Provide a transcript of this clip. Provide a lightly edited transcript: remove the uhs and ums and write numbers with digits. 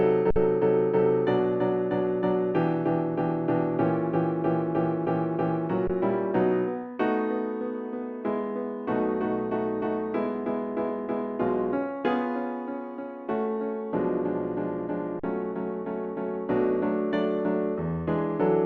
(no speech)